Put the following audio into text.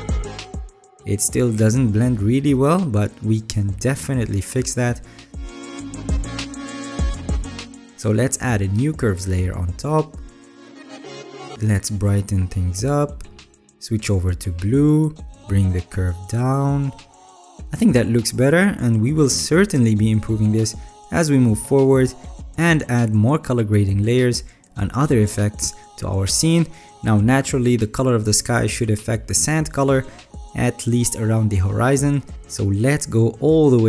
It still doesn't blend really well, but we can definitely fix that. So let's add a new curves layer on top. Let's brighten things up. Switch over to blue, bring the curve down. I think that looks better, and we will certainly be improving this as we move forward and add more color grading layers and other effects to our scene. Now naturally the color of the sky should affect the sand color, at least around the horizon, so let's go all the way